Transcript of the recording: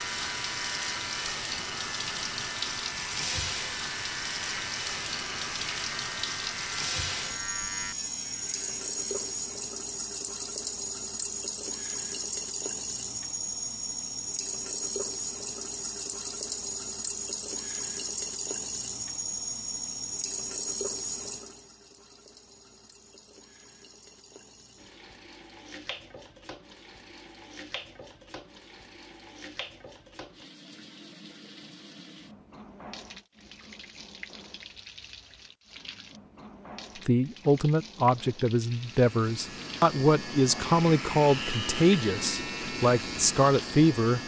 The ultimate object of his endeavors, not what is commonly called contagious, like scarlet fever,